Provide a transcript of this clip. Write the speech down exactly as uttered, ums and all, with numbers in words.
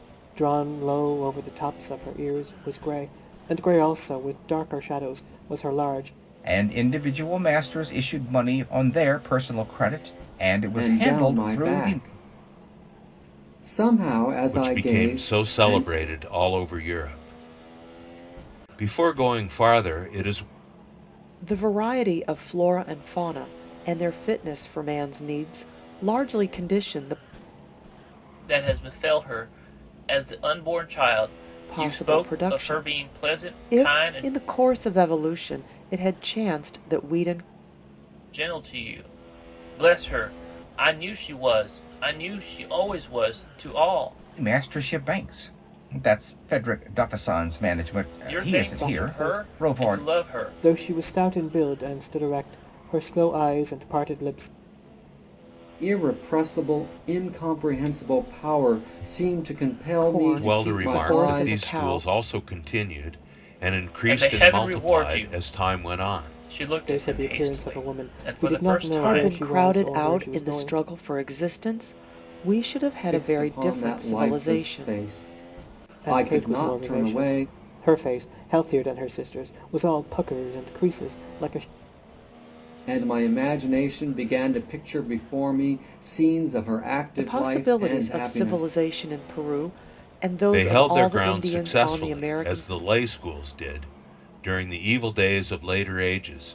Drawn low over the tops of her ears was grey, and grey also, with darker shadows, was her large. And individual masters issued money on their personal credit, and it was and handled down my through back. the... Somehow, as Which I became gazed, so celebrated and... all over Europe. Before going farther, it is... The variety of flora and fauna, and their fitness for man's needs, largely condition the... that has befell her as the unborn child. Possible you spoke production. Of her being pleasant, if, kind, and... in the course of evolution, it had chanced that Whedon... gentle to you. Bless her. I knew she was. I knew she always was, to all. Mastership Banks. That's Frederick Duffason's management. Uh, he isn't here. Her, Rovard. You love her. Though she was stout in build and stood erect, her slow eyes and parted lips. Irrepressible, incomprehensible power seemed to compel Corn. me to well keep to remark my that these schools also continued and increased and, and multiplied as time went on. She looked at him the appearance of a woman. And for we the first time, had been crowded out in the going. struggle for existence, we should have had Fixed a very different civilization. Face. I could not turn away. Her face, healthier than her sister's, was all puckers and creases, like a... And my imagination began to picture before me scenes of her active life and happiness. The possibilities of civilization in Peru, and those they of held all their the ground Indians successfully, on the American... as the lay schools did, during the evil days of later ages,